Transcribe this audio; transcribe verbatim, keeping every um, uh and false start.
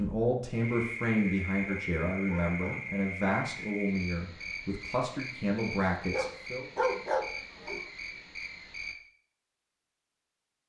An old timber frame behind her chair, I remember, and a vast oval mirror with clustered candle brackets filled